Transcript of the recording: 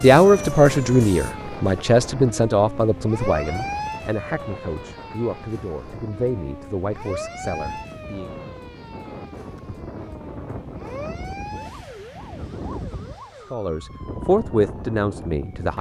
The hour of departure drew near. My chest had been sent off by the Plymouth wagon, and a hackney coach drew up to the door to convey me to the White Horse cellar. Scholars forthwith denounced me to the